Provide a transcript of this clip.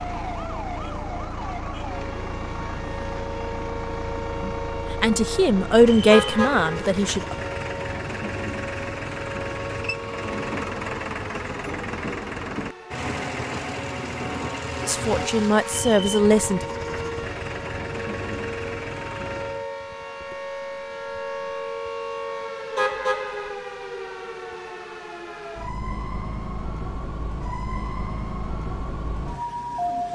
And to him Odin gave command that he should... This fortune might serve as a lesson to...